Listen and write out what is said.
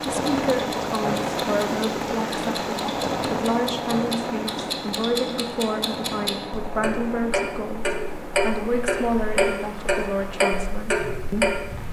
This speaker comes for a black sapphire with large diamond strings embroidered before and behind with Brandenburgs of gold, and a wig smaller than that of the Lord Chancellor.